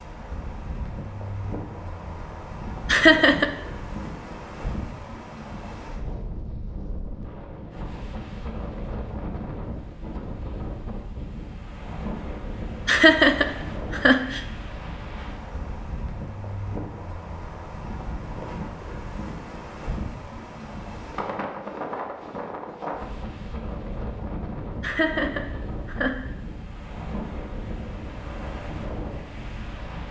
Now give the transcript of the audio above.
(no speech)